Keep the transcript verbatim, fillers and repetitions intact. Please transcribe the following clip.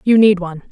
You need one.